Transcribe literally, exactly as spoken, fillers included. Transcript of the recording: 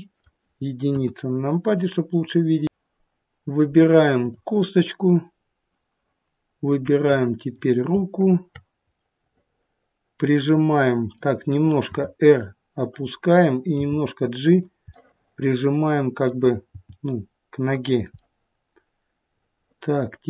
единица на нампаде, чтобы лучше видеть. Выбираем косточку. Выбираем теперь руку. Прижимаем так немножко R, опускаем и немножко G прижимаем как бы ну, к ноге. Так,